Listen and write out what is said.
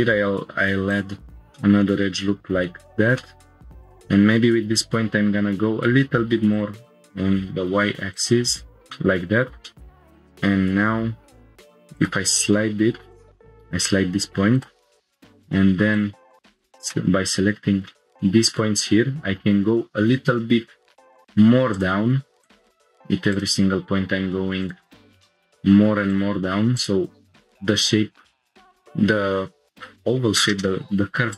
I'll add another edge loop like that, and maybe with this point I'm gonna go a little bit more on the y-axis like that. And now if I slide it, I slide this point, and then by selecting these points here I can go a little bit more down. At every single point I'm going more and more down, so the shape, the oval shape, the curved